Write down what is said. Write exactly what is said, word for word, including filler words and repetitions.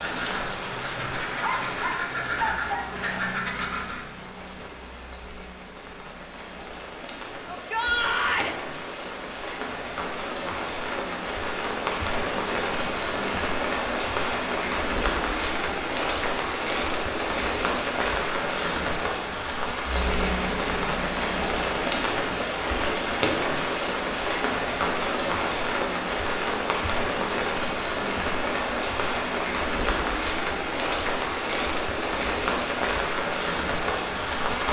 (no speech)